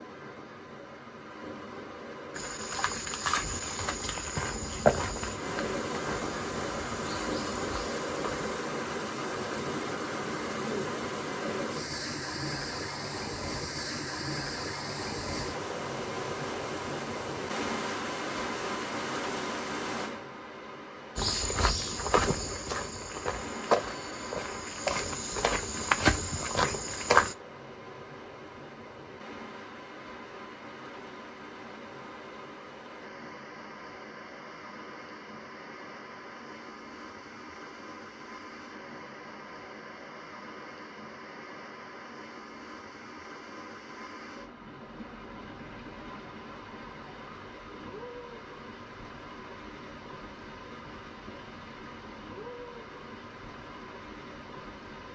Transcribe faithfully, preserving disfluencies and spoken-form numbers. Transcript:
(no speech)